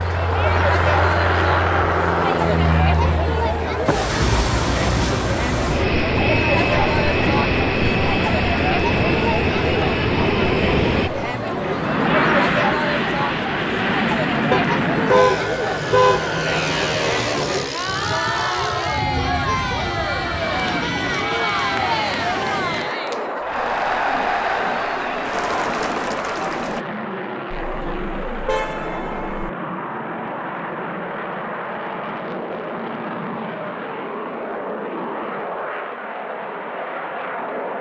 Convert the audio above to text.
(no speech)